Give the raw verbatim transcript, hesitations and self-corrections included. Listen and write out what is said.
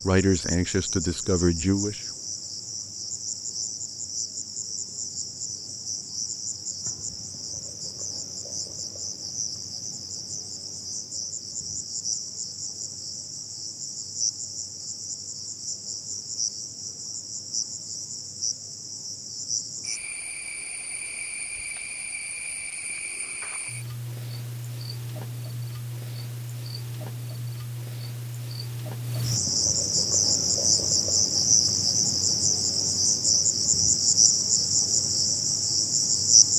Writers anxious to discover Jewish